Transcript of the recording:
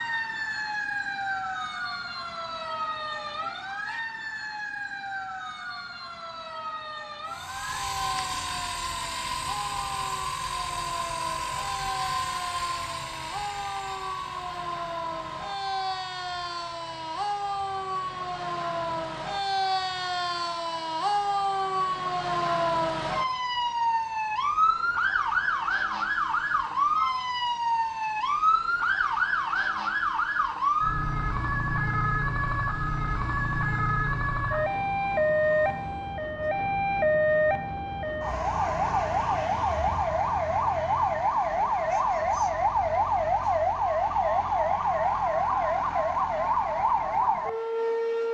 (no speech)